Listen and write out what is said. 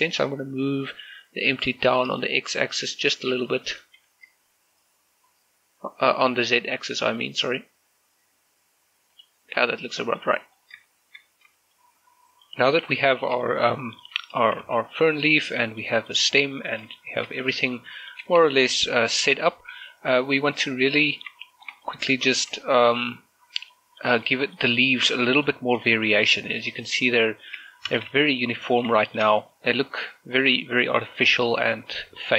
then. So I'm going to move the empty down on the x-axis just a little bit. On the z-axis, I mean, sorry. Yeah, that looks about right. Now that we have our fern leaf and we have the stem and we have everything more or less set up, we want to really quickly just give it the leaves a little bit more variation. As you can see, they're very uniform right now. They look very, very artificial and fake.